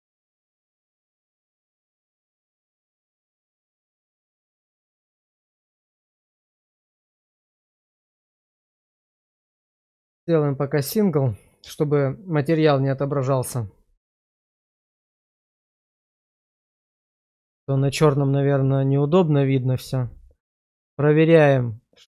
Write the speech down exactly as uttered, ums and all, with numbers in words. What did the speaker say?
Сделаем пока сингл, чтобы материал не отображался. То на черном, наверное, неудобно видно все. Проверяем,